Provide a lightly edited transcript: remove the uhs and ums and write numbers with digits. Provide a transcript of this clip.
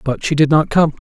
but she did not come.